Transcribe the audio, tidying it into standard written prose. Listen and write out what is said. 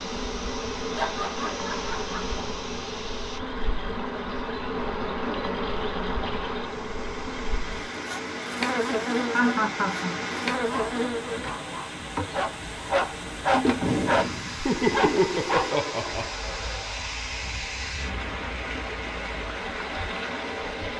(no speech)